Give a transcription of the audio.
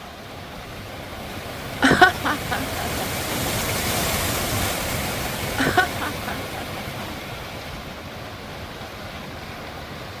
(no speech)